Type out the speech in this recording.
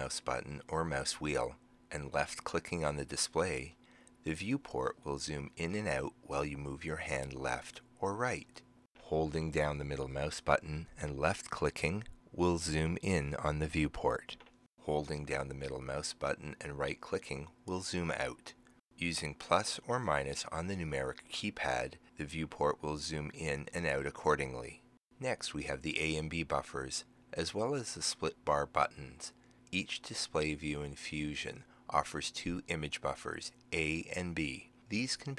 mouse button or mouse wheel and left-clicking on the display, the viewport will zoom in and out while you move your hand left or right. Holding down the middle mouse button and left-clicking will zoom in on the viewport. Holding down the middle mouse button and right-clicking will zoom out. Using plus or minus on the numeric keypad, the viewport will zoom in and out accordingly. Next, we have the A and B buffers, as well as the split bar buttons. Each display view in Fusion offers two image buffers, A and B. These can